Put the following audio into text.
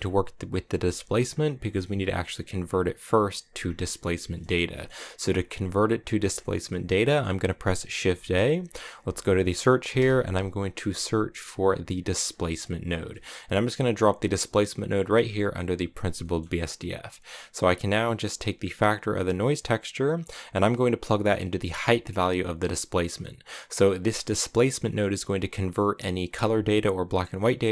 to work with the displacement because we need to actually convert it first to displacement data. So to convert it to displacement data, I'm going to press Shift A. Let's go to the search here, and I'm going to search for the displacement node. And I'm just going to drop the displacement node right here under the principled BSDF. So I can now just take the factor of the noise texture, and I'm going to plug that into the height value of the displacement. So this displacement node is going to convert any color data or black and white data